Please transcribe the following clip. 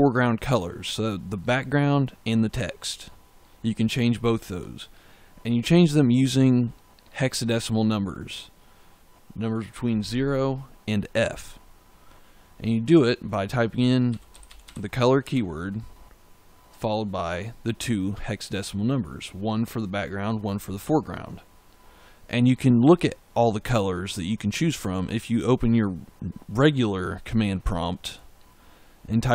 foreground colors, so the background and the text. You can change both those, and you change them using hexadecimal numbers between 0 and F, and you do it by typing in the color keyword followed by the 2 hexadecimal numbers, one for the background, one for the foreground. And you can look at all the colors that you can choose from if you open your regular command prompt and type